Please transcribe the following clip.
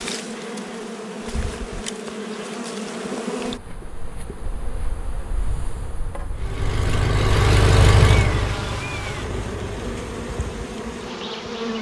(no speech)